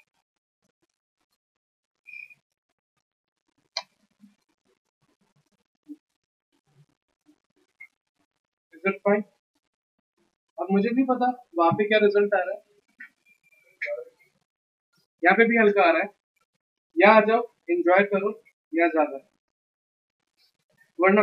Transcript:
Is it fine? और मुझे नहीं पता वहां पे क्या रिजल्ट आ रहा है, यहाँ पे भी हल्का आ रहा है। यहाँ आ जाओ, एंजॉय करो, यहाँ ज्यादा है, वरना